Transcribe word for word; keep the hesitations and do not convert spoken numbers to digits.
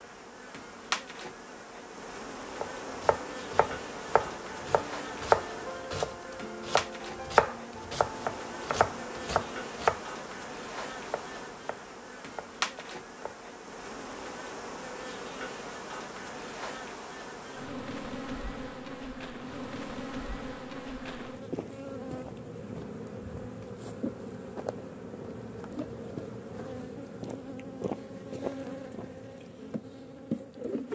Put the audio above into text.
(no speech)